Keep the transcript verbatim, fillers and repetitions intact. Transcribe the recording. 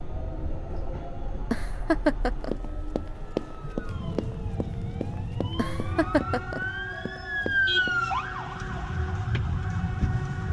(no speech)